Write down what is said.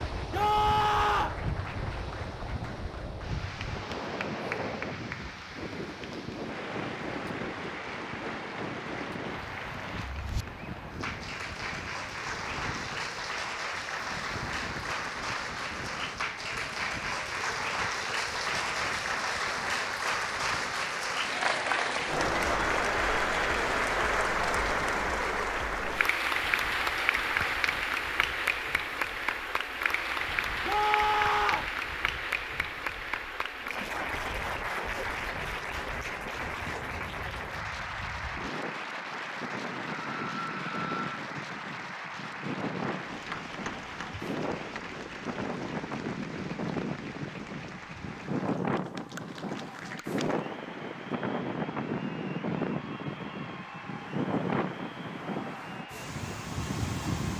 (no speech)